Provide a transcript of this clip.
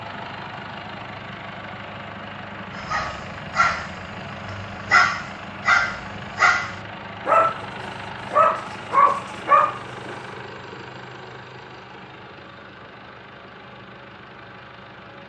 (no speech)